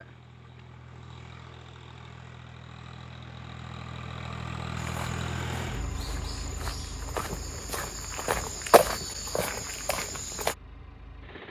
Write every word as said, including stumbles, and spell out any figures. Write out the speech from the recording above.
(no speech)